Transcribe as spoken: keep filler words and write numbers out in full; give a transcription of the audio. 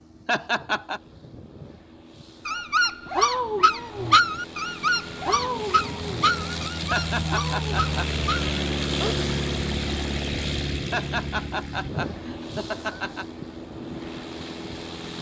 (no speech)